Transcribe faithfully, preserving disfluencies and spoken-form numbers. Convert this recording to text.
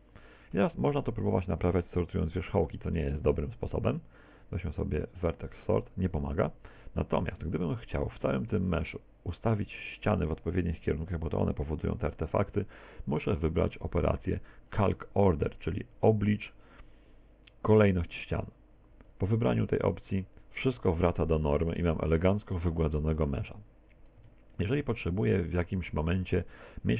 I teraz można to próbować naprawiać, sortując wierzchołki, co nie jest dobrym sposobem. Weźmy sobie vertex sort, nie pomaga. Natomiast gdybym chciał w całym tym meszu ustawić ściany w odpowiednich kierunkach, bo to one powodują te artefakty, muszę wybrać operację calc order, czyli oblicz kolejność ścian. Po wybraniu tej opcji wszystko wraca do normy i mam elegancko wygładzonego mesza. Jeżeli potrzebuję w jakimś momencie mieć